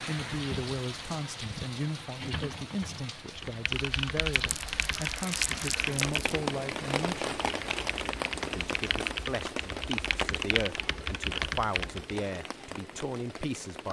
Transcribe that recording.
In the bee, the will is constant and uniform because the instinct which guides it is invariable and constitutes their whole life and nature. And to give the flesh to the beasts of the earth and to the fowls of the air, to be torn in pieces by